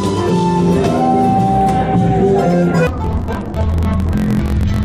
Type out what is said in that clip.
(no speech)